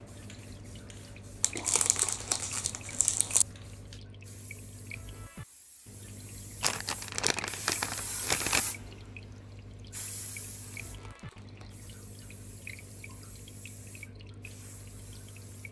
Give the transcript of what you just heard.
(no speech)